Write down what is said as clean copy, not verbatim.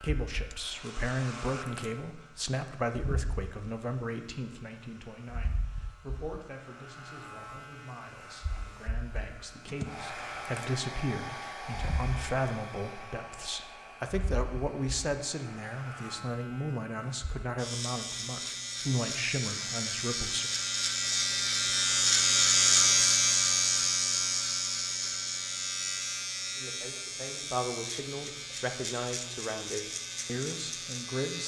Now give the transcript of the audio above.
Cable ships, repairing a broken cable snapped by the earthquake of November 18, 1929, report that for distances of 100 miles on the Grand Banks, the cables have disappeared into unfathomable depths. I think that what we said sitting there with the slanting moonlight on us could not have amounted to much. Moonlight shimmered on its rippled surface. In the face, probably signaled, recognized, surrounded. Mirrors and grids